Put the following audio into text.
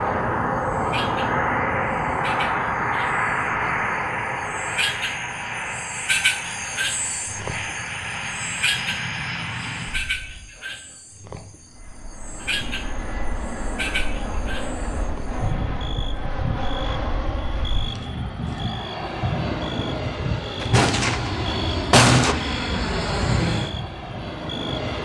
(no speech)